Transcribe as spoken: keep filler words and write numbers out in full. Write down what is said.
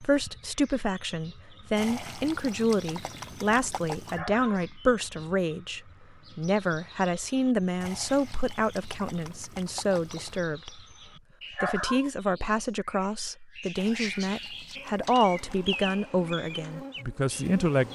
First stupefaction, then incredulity, lastly a downright burst of rage. Never had I seen the man so put out of countenance and so disturbed. The fatigues of our passage across, the dangers met, had all to be begun over again. Because the intellect